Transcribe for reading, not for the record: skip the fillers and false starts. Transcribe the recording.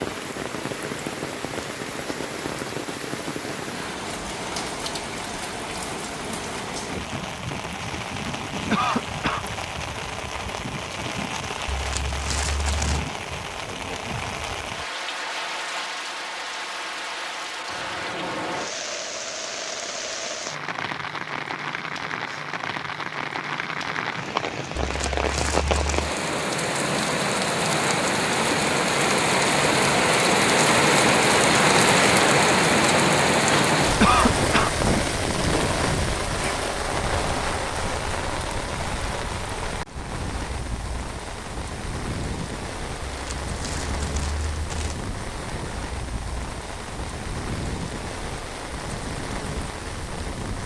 (no speech)